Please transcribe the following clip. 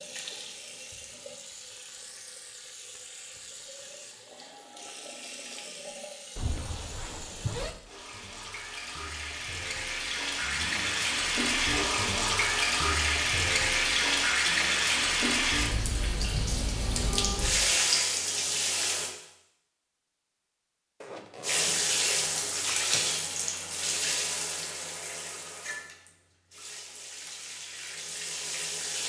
(no speech)